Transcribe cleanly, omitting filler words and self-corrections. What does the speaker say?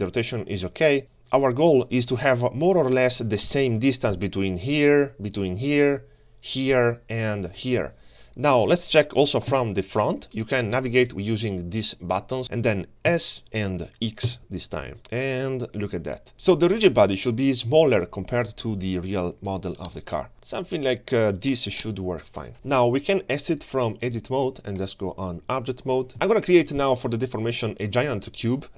the rotation is okay. Our goal is to have more or less the same distance between here, here, and here. Now let's check also from the front. You can navigate using these buttons and then S and X this time. And look at that. So the rigid body should be smaller compared to the real model of the car. Something like this should work fine. Now we can exit from edit mode and let's go on object mode. I'm gonna create now for the deformation a giant cube.